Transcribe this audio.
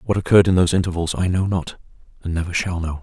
What occurred in those intervals I know not, and never shall know.